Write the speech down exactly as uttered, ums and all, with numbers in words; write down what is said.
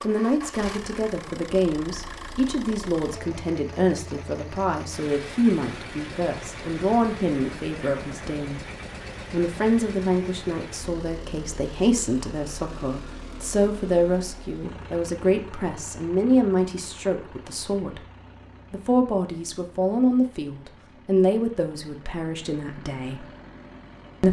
When the knights gathered together for the games, each of these lords contended earnestly for the prize, so that he might be first, and draw on him in favour of his dame. When the friends of the vanquished knights saw their case, they hastened to their succour. So for their rescue there was a great press, and many a mighty stroke with the sword. The four bodies were fallen on the field, and lay with those who had perished in that day.